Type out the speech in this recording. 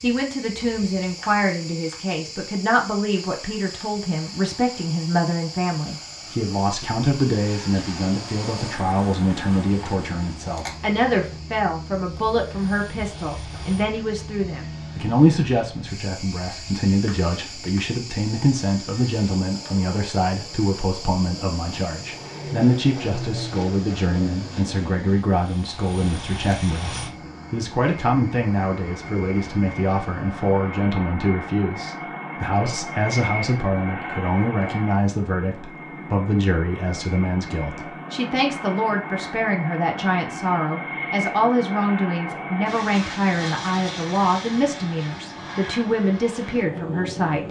He went to the tombs and inquired into his case, but could not believe what Peter told him respecting his mother and family. He had lost count of the days and had begun to feel that the trial was an eternity of torture in itself. Another fell from a bullet from her pistol, and then he was through them. I can only suggest, Mr. Chaffanbrass, continued the judge, that you should obtain the consent of the gentleman on the other side to a postponement of my charge. Then the Chief Justice scolded the juryman, and Sir Gregory Grogan scolded Mr. Chaffanbrass. It is quite a common thing nowadays for ladies to make the offer and for gentlemen to refuse. The House, as a House of Parliament, could only recognize the verdict of the jury as to the man's guilt. She thanks the Lord for sparing her that giant sorrow, as all his wrongdoings never ranked higher in the eye of the law than misdemeanors. The two women disappeared from her sight.